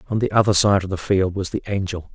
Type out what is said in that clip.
On the other side of the field was the angel,